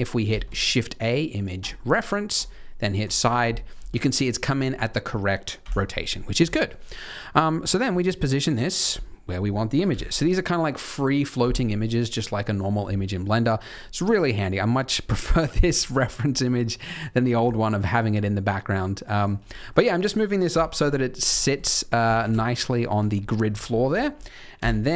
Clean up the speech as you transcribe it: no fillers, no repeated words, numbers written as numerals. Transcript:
If we hit Shift A, image reference, then hit side, you can see it's come in at the correct rotation, which is good. So then we just position this where we want the images. So these are kind of like free floating images, just like a normal image in Blender. It's really handy. I much prefer this reference image than the old one of having it in the background. But yeah, I'm just moving this up so that it sits nicely on the grid floor there. And then